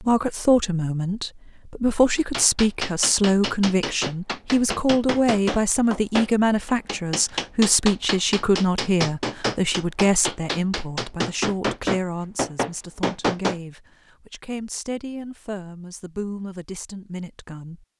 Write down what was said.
Margaret thought a moment, but before she could speak her slow conviction, he was called away by some of the eager manufacturers whose speeches she could not hear, though she would guess at their import by the short, clear answers Mr. Thornton gave, which came steady and firm as the boom of a distant minute gun.